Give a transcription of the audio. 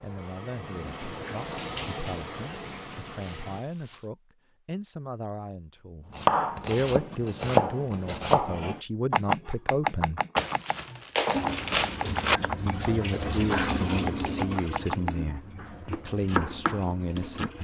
and another here. Rock, a pelican, a cramp iron, a crook, and some other iron tools. Therewith there was no door nor coffer which he would not pick open. You feel it wears the need to see you sitting there, a clean, strong, innocent